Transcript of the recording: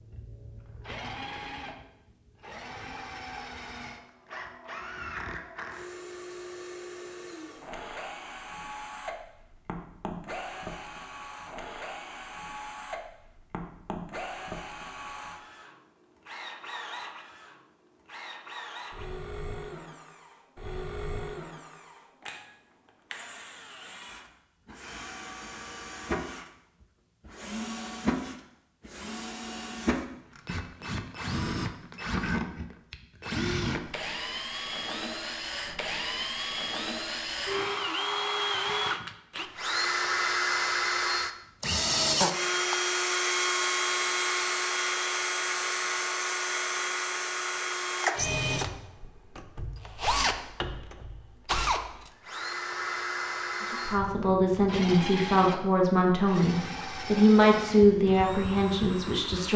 Possible the sentiments he felt towards Montoni, that he might soothe the apprehensions which distressed